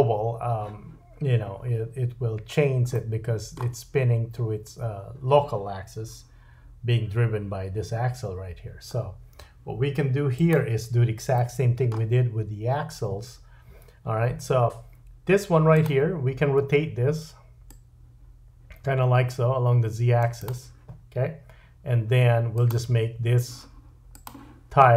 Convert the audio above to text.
you know, it will change it because it's spinning through its local axis, being driven by this axle right here. So what we can do here is do the exact same thing we did with the axles. All right, so this one right here, we can rotate this kind of like so along the z-axis, okay? And then we'll just make this tire